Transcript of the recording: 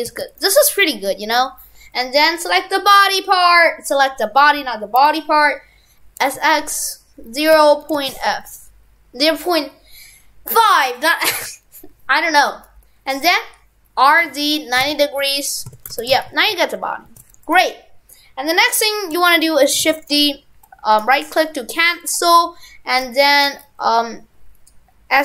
is good. This is pretty good, you know. And then select the body part. Select the body, not the body part. SX 0.F 0.5, not I don't know. And then RZ 90 degrees. So yeah, now you got the body. Great. And the next thing you want to do is Shift D, right click to cancel, and then